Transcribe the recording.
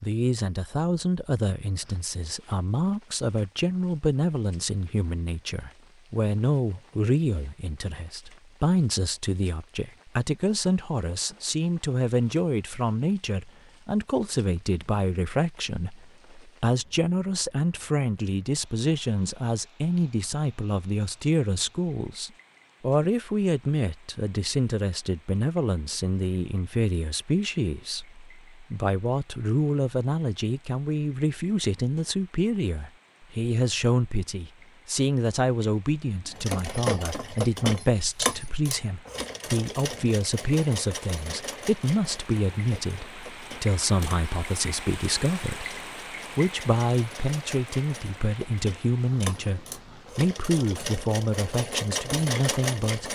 These and 1,000 other instances are marks of a general benevolence in human nature, where no real interest binds us to the object. Atticus and Horace seem to have enjoyed from nature, and cultivated by reflection, as generous and friendly dispositions as any disciple of the austerer schools. Or if we admit a disinterested benevolence in the inferior species, by what rule of analogy can we refuse it in the superior? He has shown pity, seeing that I was obedient to my father and did my best to please him. The obvious appearance of things, it must be admitted, till some hypothesis be discovered, which by penetrating deeper into human nature may prove the former affections to be nothing but